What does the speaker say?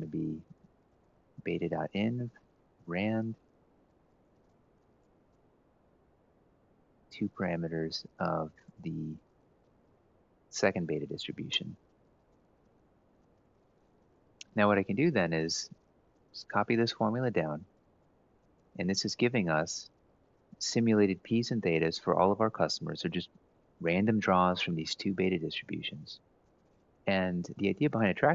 to be beta.inv rand 2 parameters of the second beta distribution. Now what I can do then is just copy this formula down, and this is giving us simulated p's and thetas for all of our customers, so just random draws from these 2 beta distributions. And the idea behind a track